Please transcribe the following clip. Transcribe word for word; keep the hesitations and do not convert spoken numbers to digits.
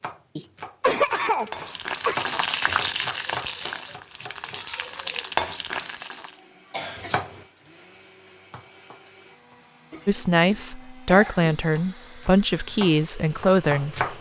Loose knife, dark lantern, bunch of keys and clothing.